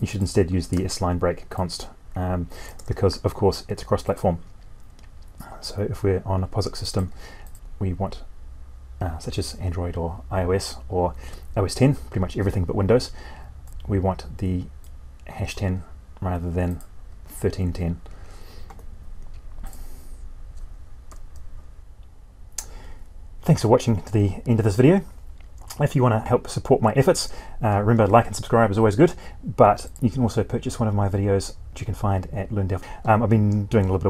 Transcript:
you should instead use the sline break const, because of course it's cross-platform. So if we're on a POSIX system, we want, such as Android or iOS or OS X, pretty much everything but Windows, we want the #10 rather than 1310. Thanks for watching to the end of this video. If you want to help support my efforts, remember, like and subscribe is always good, but you can also purchase one of my videos, which you can find at LearnDelphi. I've been doing a little bit of